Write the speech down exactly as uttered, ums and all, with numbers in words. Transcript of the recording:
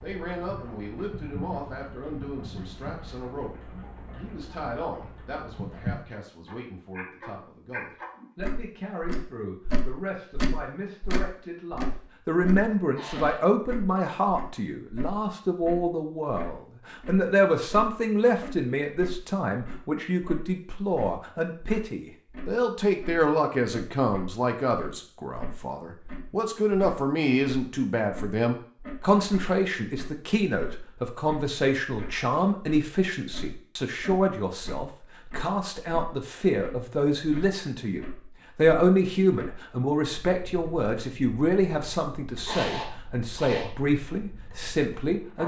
They ran up and we lifted him off after undoing some straps and a rope. He was tied on. That was what the half-caste was waiting for at the top of the gully. Let me carry through the rest of my misdirected life the remembrance that I opened my heart to you, last of all the world, and that there was something left in me at this time which you could deplore and pity. They'll take their luck as it comes, like others, growled Father. What's good enough for me isn't too bad for them. Concentration is the keynote of conversational charm and efficiency. Assured yourself, cast out the fear of those who listen to you. They are only human and will respect your words if you really have something to say, and say it briefly, simply, and